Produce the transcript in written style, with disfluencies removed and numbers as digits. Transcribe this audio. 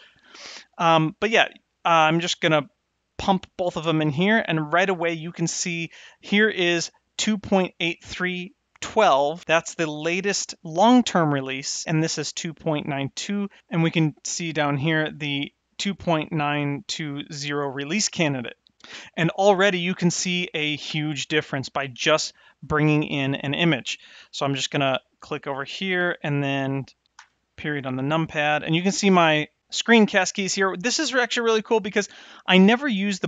But yeah, I'm just going to pump both of them in here, and right away you can see here is 2.8312. That's the latest long-term release, and this is 2.92, and we can see down here the 2.920 release candidate. And already you can see a huge difference by just bringing in an image. So I'm just going to click over here and then period on the numpad, and you can see my screen cascades here. This is actually really cool because I never use the